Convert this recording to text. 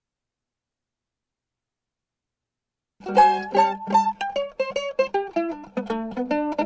(no speech)